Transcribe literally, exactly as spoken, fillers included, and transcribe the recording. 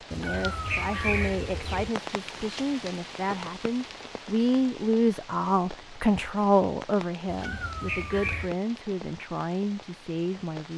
The merest trifle may excite his suspicions, and if that happens, we lose all control over him. With the good friends who have been trying to save my